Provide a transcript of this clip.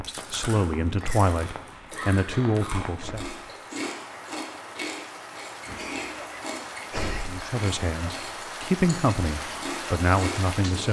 slowly into twilight, and the two old people sat in each other's hands, keeping company, but now with nothing to say.